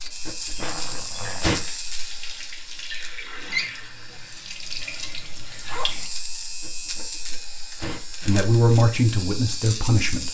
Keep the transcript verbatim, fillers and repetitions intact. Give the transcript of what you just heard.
and that we were marching to witness their punishment.